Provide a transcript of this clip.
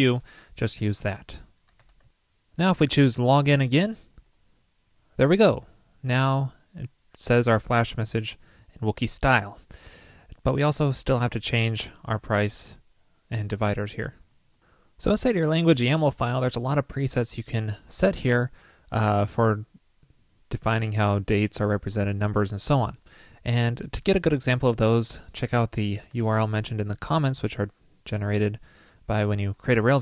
you just use that. Now if we choose login again, there we go. Now it says our flash message in Wookiee style. But we also still have to change our price and dividers here. So inside your language YAML file, there's a lot of presets you can set here for defining how dates are represented, numbers, and so on. And to get a good example of those, check out the URL mentioned in the comments, which are generated by when you create a Rails